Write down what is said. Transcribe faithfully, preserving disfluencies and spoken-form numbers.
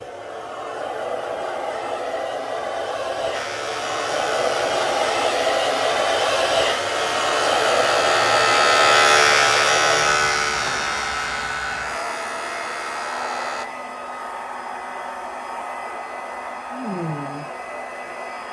Hmm.